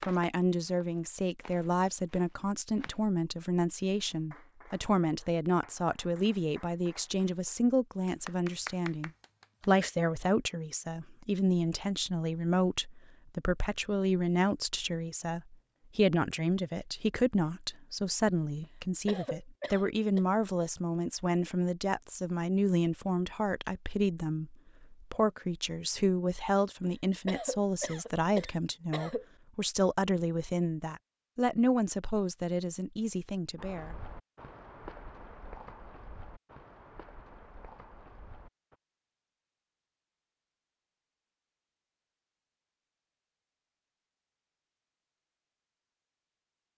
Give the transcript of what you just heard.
For my undeserving sake their lives had been a constant torment of renunciation, a torment they had not sought to alleviate by the exchange of a single glance of understanding. Life there without Teresa, even the intentionally remote, the perpetually renounced Teresa, he had not dreamed of it. He could not, so suddenly, conceive of it. There were even marvelous moments when, from the depths of my newly informed heart, I pitied them. Poor creatures, who, withheld from the infinite solaces that I had come to know, were still utterly within that. Let no one suppose that it is an easy thing to bear.